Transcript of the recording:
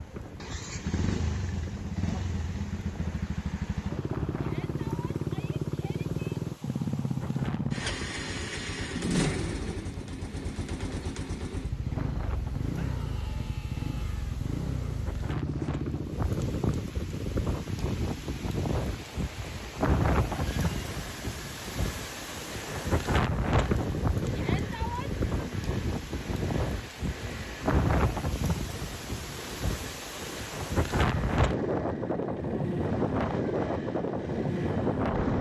(no speech)